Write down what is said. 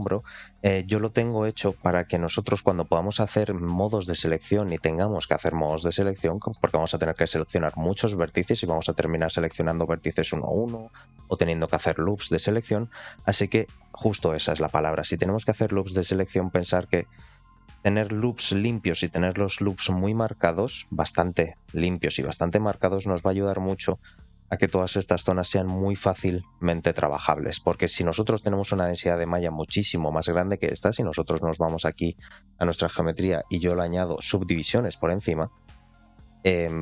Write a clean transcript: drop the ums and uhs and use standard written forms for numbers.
yo lo tengo hecho para que nosotros cuando podamos hacer modos de selección y tengamos que hacer modos de selección, porque vamos a tener que seleccionar muchos vértices y vamos a terminar seleccionando vértices uno a uno o teniendo que hacer loops de selección, así que justo esa es la palabra. Si tenemos que hacer loops de selección, pensar que tener loops limpios y tener los loops muy marcados, bastante limpios y bastante marcados, nos va a ayudar mucho a que todas estas zonas sean muy fácilmente trabajables, porque si nosotros tenemos una densidad de malla muchísimo más grande que esta, si nosotros nos vamos aquí a nuestra geometría y yo le añado subdivisiones por encima,